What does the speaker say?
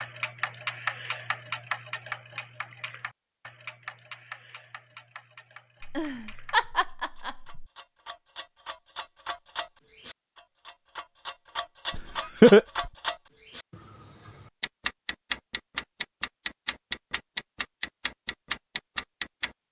(no speech)